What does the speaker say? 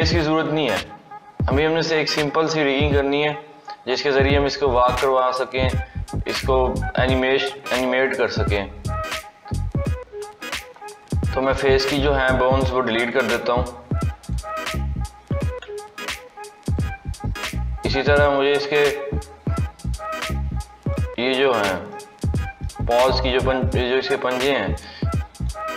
इसकी ज़रूरत नहीं है। अभी हमने से एक सिंपल सी रिगिंग करनी है जिसके ज़रिए हम इसको वॉक करवा सकें, इसको एनिमेट कर सकें। तो मैं फेस की जो है बोन्स वो डिलीट कर देता हूँ। इसी तरह मुझे इसके ये जो हैं पॉज की जो इसके पंजे हैं